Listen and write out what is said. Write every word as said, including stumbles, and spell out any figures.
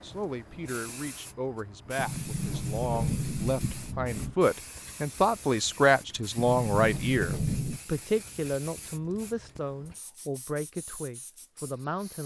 Slowly, Peter reached over his back with his long left hind foot and thoughtfully scratched his long right ear. Particular not to move a stone or break a twig, for the mountain